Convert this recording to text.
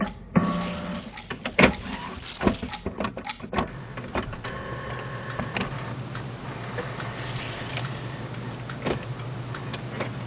(no speech)